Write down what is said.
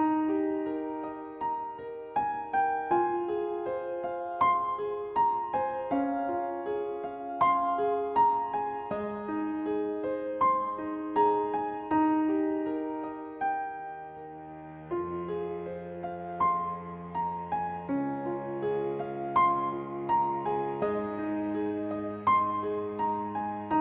(no speech)